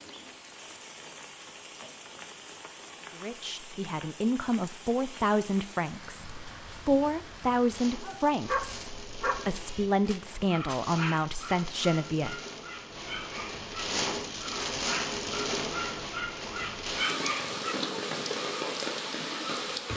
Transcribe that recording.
Rich, he had an income of 4,000 francs. 4,000 francs! A splendid scandal on Mount Sainte Geneviève.